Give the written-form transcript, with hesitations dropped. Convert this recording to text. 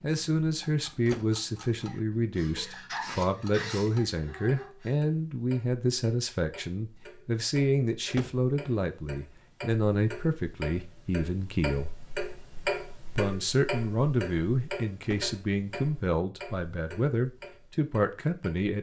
As soon as her speed was sufficiently reduced, Bob let go his anchor, and we had the satisfaction of seeing that she floated lightly and on a perfectly even keel. On certain rendezvous, in case of being compelled by bad weather to part company at